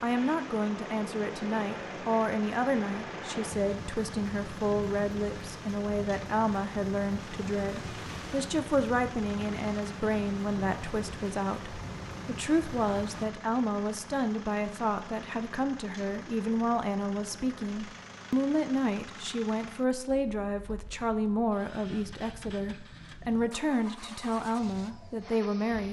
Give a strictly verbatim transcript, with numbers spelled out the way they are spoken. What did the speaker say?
"I am not going to answer it tonight, or any other night," she said, twisting her full red lips in a way that Alma had learned to dread. Mischief was ripening in Anna's brain when that twist was out. The truth was that Alma was stunned by a thought that had come to her even while Anna was speaking. Moonlit night, she went for a sleigh drive with Charlie Moore of East Exeter, and returned to tell Alma that they were married.